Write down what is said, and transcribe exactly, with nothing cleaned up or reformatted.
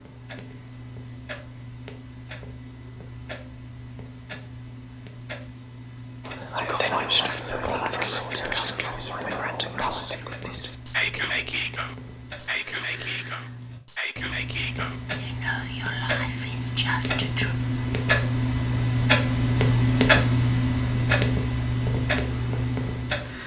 I got five strength with plans of sorting of skills for my random positive abilities. Aku, Akiko. Aku, Akiko. Aku, Akiko. You know your life is just a dream.